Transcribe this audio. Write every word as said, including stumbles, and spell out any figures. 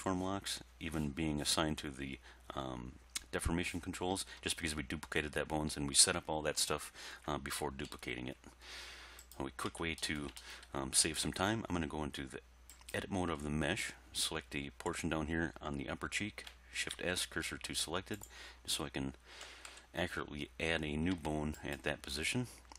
form locks, even being assigned to the um, deformation controls, just because we duplicated that bones and we set up all that stuff uh, before duplicating it. A quick way to um, save some time, I'm going to go into the edit mode of the mesh, select the portion down here on the upper cheek, Shift S, cursor to selected, so I can accurately add a new bone at that position.